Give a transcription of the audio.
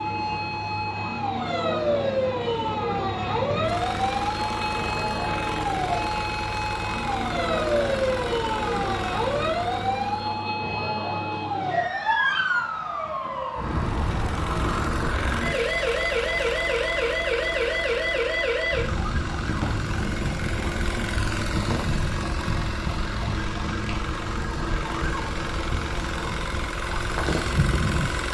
(no speech)